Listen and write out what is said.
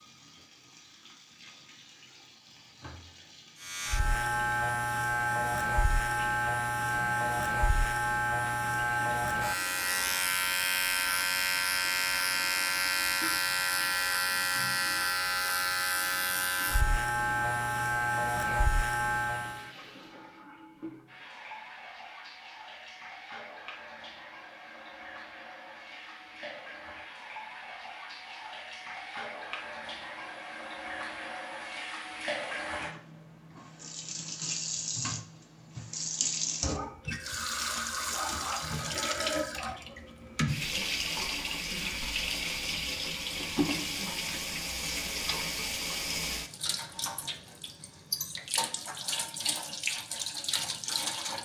(no speech)